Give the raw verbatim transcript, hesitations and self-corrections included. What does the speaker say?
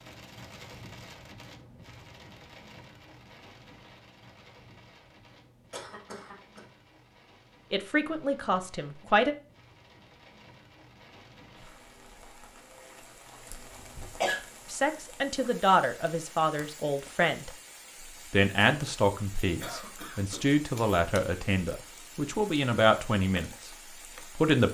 It frequently cost him quite a... sex and to the daughter of his father's old friend. Then add the stock and peas, and stew till the latter are tender, which will be in about twenty minutes. Put in the